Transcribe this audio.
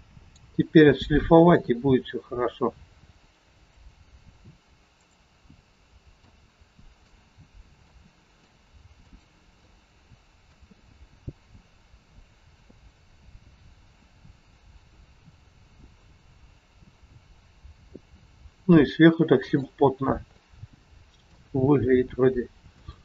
Теперь отшлифовать, и будет все хорошо. Ну и сверху так симпотно выглядит вроде.